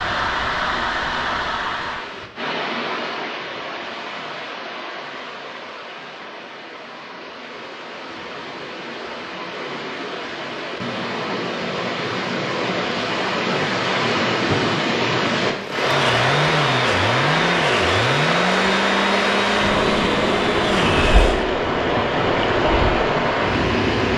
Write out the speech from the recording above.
(no speech)